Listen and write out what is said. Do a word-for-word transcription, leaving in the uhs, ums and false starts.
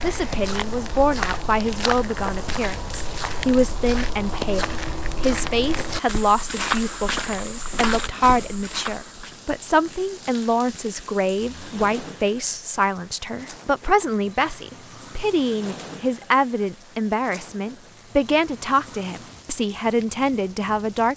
This opinion was borne out by his woebegone appearance. He was thin and pale; his face had lost its youthful curves, and looked hard and mature. But something in Lawrence's grave, white face silenced her. But presently Bessy, pitying his evident embarrassment, began to talk to him. Bessy had intended to have a dark